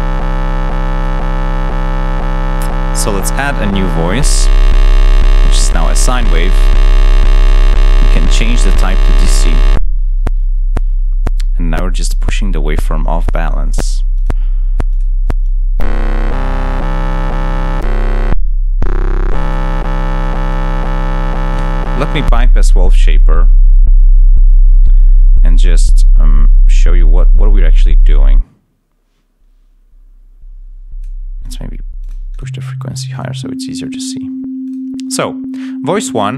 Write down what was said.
So let's add a new voice, which is now a sine wave. We can change the type to DC. And now we're just pushing the waveform off balance. Let me bypass Wolf Shaper and just show you what we're actually doing. Let's maybe push the frequency higher so it's easier to see. So, voice 1